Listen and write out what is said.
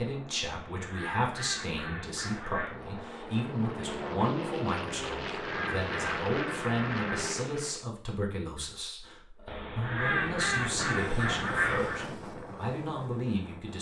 chap which we have to stain to see properly, even with this wonderful microscope that is an old friend, the bacillus of tuberculosis. But unless you see the patient first, I do not believe you could